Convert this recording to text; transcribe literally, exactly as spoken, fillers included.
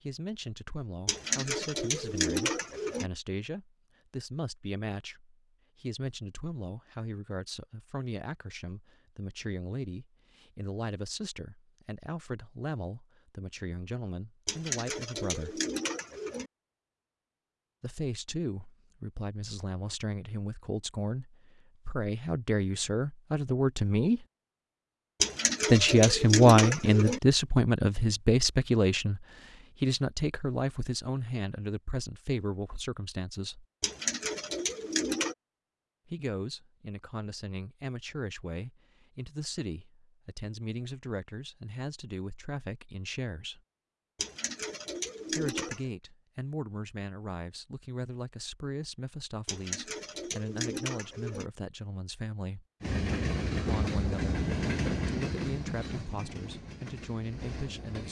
He has mentioned to Twemlow how he said to Missus Van Anastasia, "This must be a match." He has mentioned to Twemlow how he regards Sophronia Akersham, the mature young lady, in the light of a sister, and Alfred Lammel, the mature young gentleman, in the light of a brother. "The face, too," replied Missus Lammel, staring at him with cold scorn. "Pray, how dare you, sir, utter the word to me?" Then she asked him why, in the disappointment of his base speculation, he does not take her life with his own hand under the present favorable circumstances. He goes, in a condescending, amateurish way, into the city, attends meetings of directors, and has to do with traffic in shares. Carriage at the gate, and Mortimer's man arrives, looking rather like a spurious Mephistopheles, and an unacknowledged member of that gentleman's family. On one another, to look at the entrapped impostors, and to join in impish and